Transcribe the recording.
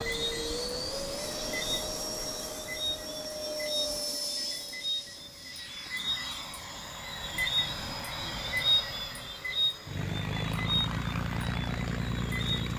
(no speech)